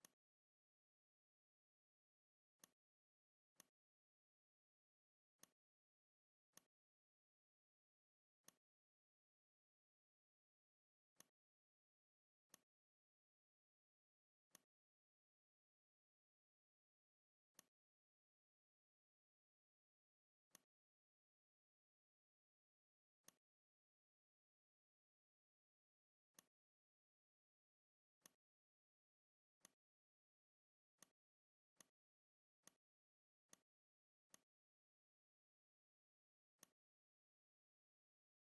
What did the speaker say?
(no speech)